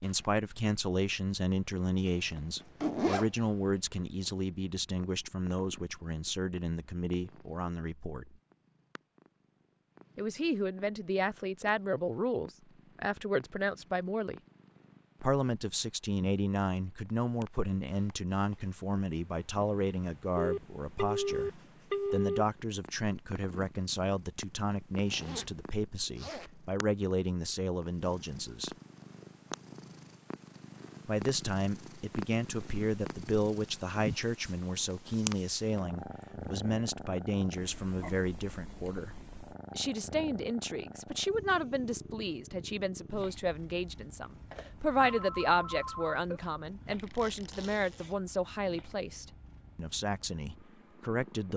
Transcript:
In spite of cancellations and interlineations, the original words can easily be distinguished from those which were inserted in the committee or on the report. It was he who invented the athlete's admirable rules, afterwards pronounced by Morley. Parliament of 1689 could no more put an end to nonconformity by tolerating a garb or a posture than the doctors of Trent could have reconciled the Teutonic nations to the papacy by regulating the sale of indulgences. By this time, it began to appear that the bill which the High Churchmen were so keenly assailing was menaced by dangers from a very different quarter. She disdained intrigues, but she would not have been displeased had she been supposed to have engaged in some, provided that the objects were uncommon and proportioned to the merits of one so highly placed. Of Saxony corrected